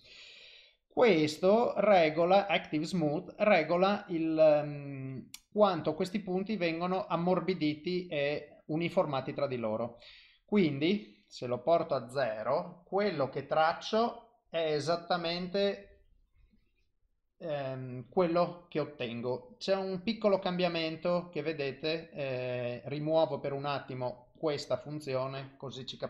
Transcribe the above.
Questo regola, Active Smooth, regola quanto questi punti vengono ammorbiditi e uniformati tra di loro. Quindi, se lo porto a 0, quello che traccio è esattamente quello che ottengo. C'è un piccolo cambiamento che vedete, rimuovo per un attimo questa funzione, così ci capiamo.